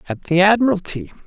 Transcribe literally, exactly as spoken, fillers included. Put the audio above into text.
at the Admiralty.